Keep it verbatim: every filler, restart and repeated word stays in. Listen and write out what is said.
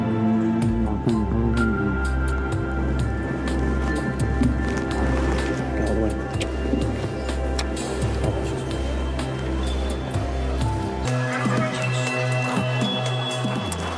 (no speech)